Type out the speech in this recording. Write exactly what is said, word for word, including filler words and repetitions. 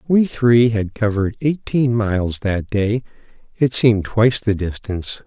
We three had covered eighteen miles that day. It seemed twice the distance